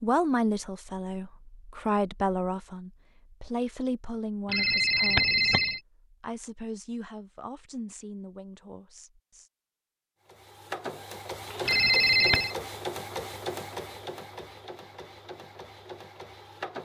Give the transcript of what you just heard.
"Well, my little fellow," cried Bellerophon, playfully pulling one of his curls, "I suppose you have often seen the winged horse."